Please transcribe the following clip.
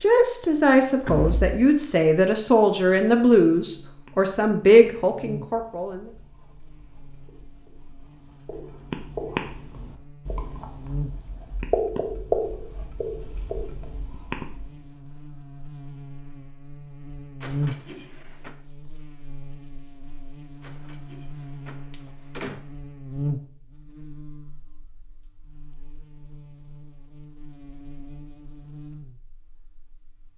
Just as I suppose that you'd say that a soldier in the Blues, or some big hulking corporal in the...